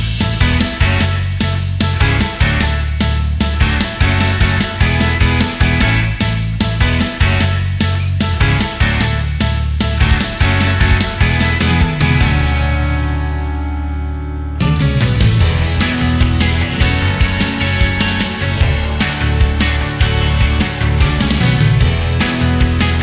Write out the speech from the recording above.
(no speech)